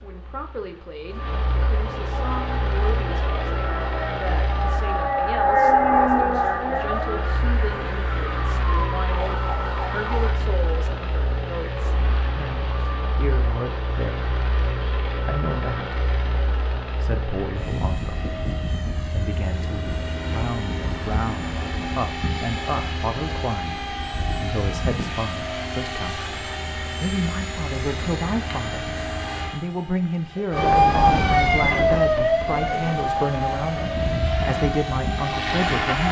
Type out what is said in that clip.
When properly played, it produces soft, melodious music that, to say nothing else, must exert a gentle, soothing influence on the wild, turbulent souls of the hermit goats. "Dear Lord, pray." "I know not," said poor Hiawatha, and began to leap round and round, up and up Otto's climb, until his head spun first counting, "Maybe my father will kill thy father, and they will bring him here and let him lie upon a black bed with bright candles burning around him, as they did my Uncle Frederick when he